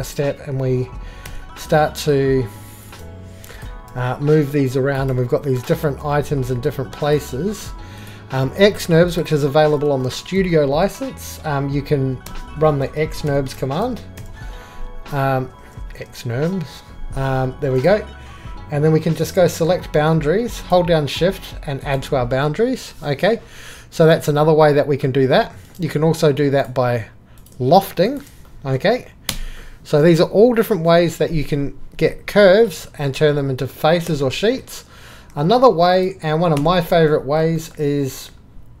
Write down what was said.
step, and we start to move these around, and we've got these different items in different places. Xnrbs, which is available on the Studio license, you can run the Xnrbs command. Xnrbs, there we go. And then we can just go select boundaries, hold down shift and add to our boundaries. Okay, so that's another way that we can do that. You can also do that by lofting. Okay, so these are all different ways that you can get curves and turn them into faces or sheets. Another way, and one of my favorite ways, is